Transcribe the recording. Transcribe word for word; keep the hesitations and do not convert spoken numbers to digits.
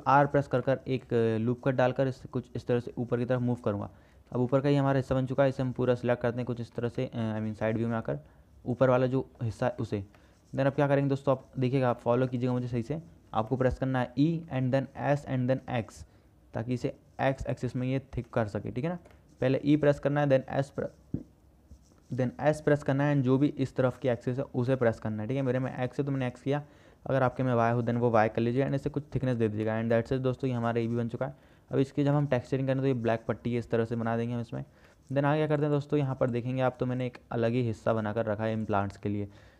Are press कर कर एक लूप कट डालकर इस कुछ इस तरह से ऊपर की तरफ मूव करूँगा। अब ऊपर का ही हमारा हिस्सा बन चुका है, इसे हम पूरा सिलेक्ट करते हैं कुछ इस तरह से, आई मीन साइड व्यू में आकर ऊपर वाला जो हिस्सा है उसे। देन अब क्या करेंगे दोस्तों, आप देखिएगा, आप फॉलो कीजिएगा मुझे सही से। आपको प्रेस करना है E and then S and then x, ताकि इसे एक्स एक्सिस में ये थिक कर सके, ठीक है ना। पहले ई प्रेस करना है, then S then S press करना है, एंड जो भी इस तरफ की एक्सिस है उसे प्रेस करना है, ठीक है। मेरे में एक्स है तो मैंने एक्स किया, अगर आपके में वाई हो देन वो वाई कर लीजिए, एंड इसे कुछ थिकनेस दे दीजिएगा। एंड दैट्स इट दोस्तों, ये हमारा ई भी बन चुका है। अब इसकी जब हम टेक्सचरिंग करें तो ये ब्लैक पट्टी इस तरह से बना देंगे हम इसमें। देन आगे क्या करते हैं दोस्तों, यहाँ पर देखेंगे आप तो मैंने एक अलग ही हिस्सा बनाकर रखा है इम्प्लांट्स के लिए।